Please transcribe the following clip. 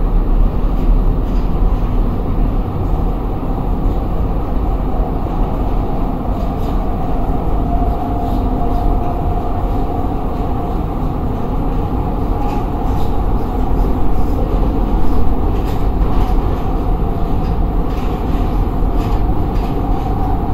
(no speech)